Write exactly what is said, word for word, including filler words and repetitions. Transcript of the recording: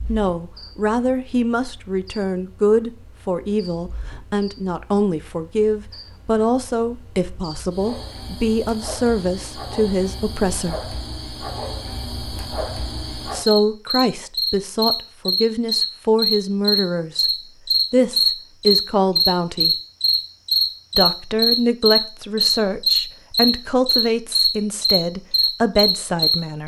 No, rather he must return good for evil, and not only forgive, but also, if possible, be of service to his oppressor. So Christ besought forgiveness for his murderers. This is called bounty. Doctor neglects research and cultivates instead a bedside manner.